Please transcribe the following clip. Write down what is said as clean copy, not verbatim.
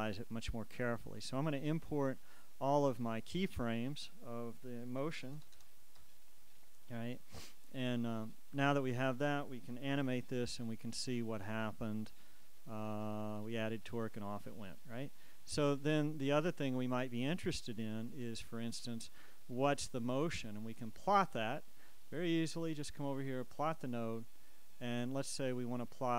it much more carefully. So I'm going to import all of my keyframes of the motion. Right, and now that we have that, we can animate this and we can see what happened. We added torque and off it went, right? So then the other thing we might be interested in is, for instance, what's the motion? And we can plot that very easily. Just come over here, plot the node, and let's say we want to plot